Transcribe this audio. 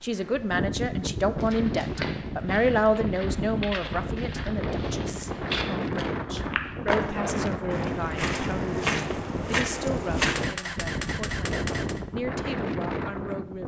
She's a good manager, and she don't run in debt. But Mary Lowther knows no more of roughing it than the Duchess." On the bridge. Road passes over an incline, counter-wheeling. It is still rough, getting dry, Portland, near Table Rock on Rogue River.